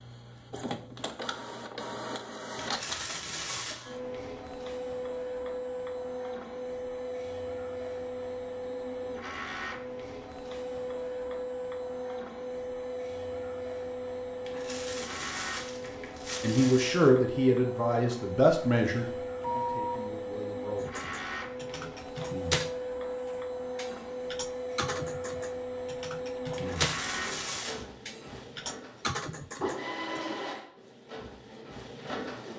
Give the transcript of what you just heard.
And he was sure that he had advised the best measure to be taken with William Rowan.